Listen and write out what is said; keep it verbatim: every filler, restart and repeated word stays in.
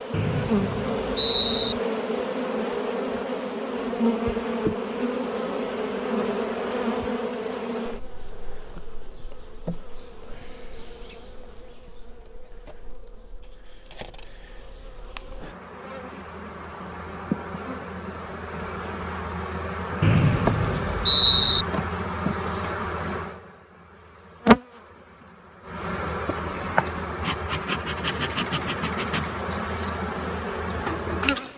Mmh. Mmh.